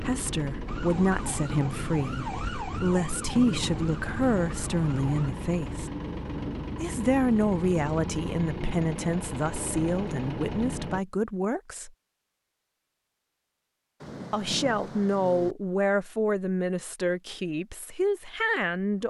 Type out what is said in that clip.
Hester would not set him free, lest he should look her sternly in the face. Is there no reality in the penitence thus sealed and witnessed by good works? Thou shalt know wherefore the minister keeps his hand